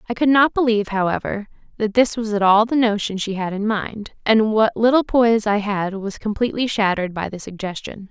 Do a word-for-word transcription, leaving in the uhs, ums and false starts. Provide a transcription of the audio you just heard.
I could not believe, however, that this was at all the notion she had in mind, and what little poise I had was completely shattered by the suggestion.